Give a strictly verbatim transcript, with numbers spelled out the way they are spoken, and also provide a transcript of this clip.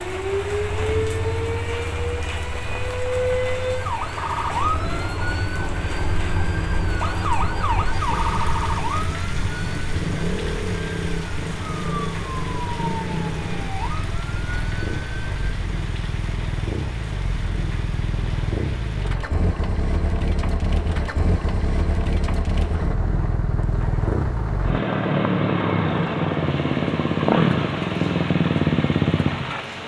(no speech)